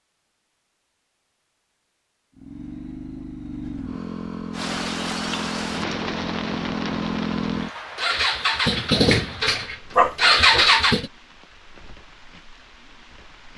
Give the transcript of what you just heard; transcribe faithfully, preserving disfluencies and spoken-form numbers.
(no speech)